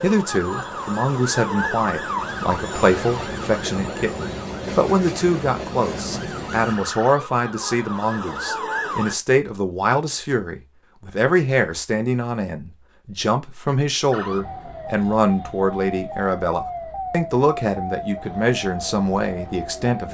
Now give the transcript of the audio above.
Hitherto, the mongoose had been quiet, like a playful, affectionate kitten. But when the two got close, Adam was horrified to see the mongoose, in a state of the wildest fury, with every hair standing on end, jump from his shoulder and run toward Lady Arabella. I think the look had him that you could measure in some way the extent of